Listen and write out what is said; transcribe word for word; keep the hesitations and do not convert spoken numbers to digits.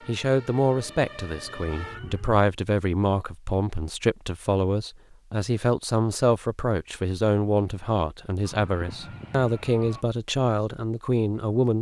He showed the more respect to this queen, deprived of every mark of pomp and stripped of followers, as he felt some self-reproach for his own want of heart and his avarice. Now the king is but a child, and the queen a woman.